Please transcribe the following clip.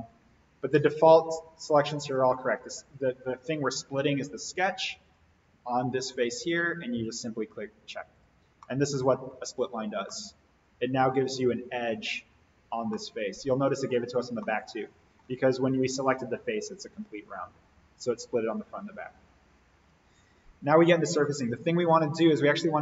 But the default selections here are all correct. The thing we're splitting is the sketch on this face here, and you just simply click check. And this is what a split line does. It now gives you an edge on this face. You'll notice it gave it to us on the back too, because when we selected the face, it's a complete round. So it split it on the front and the back. Now we get into surfacing. The thing we want to do is we actually want